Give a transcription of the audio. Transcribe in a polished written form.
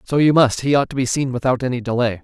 So you must, he ought to be seen without any delay.